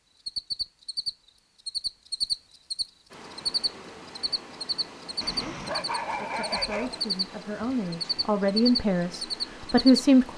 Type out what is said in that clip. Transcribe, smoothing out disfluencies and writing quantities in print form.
A fellow student of her own age, already in Paris, but who seemed